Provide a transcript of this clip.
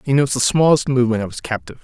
He knows the smallest movement of his captive.